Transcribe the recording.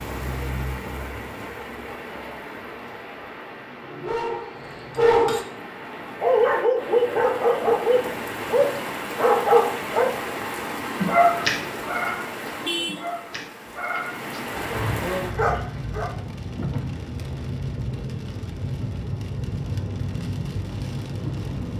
(no speech)